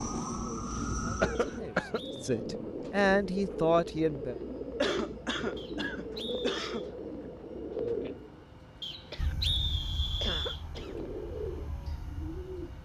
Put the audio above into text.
Sit. And he thought he had better.